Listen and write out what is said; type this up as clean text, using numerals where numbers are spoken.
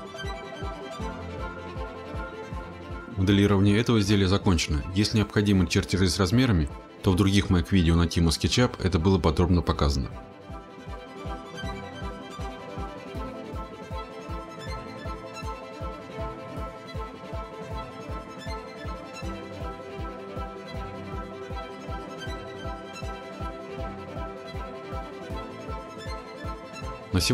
Моделирование этого изделия закончено. Если необходимы чертежи с размерами, то в других моих видео на тему SketchUp это было подробно показано.